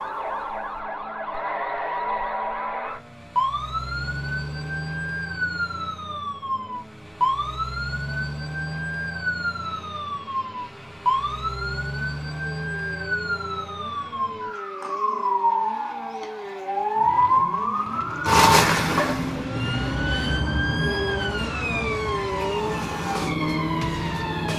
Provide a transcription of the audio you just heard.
(no speech)